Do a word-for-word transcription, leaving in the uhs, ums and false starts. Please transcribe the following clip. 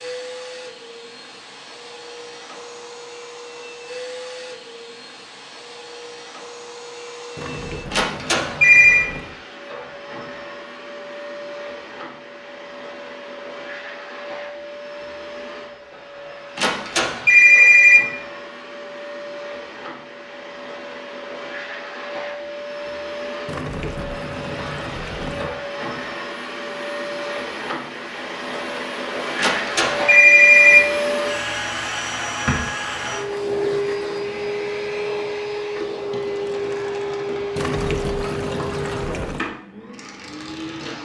(no speech)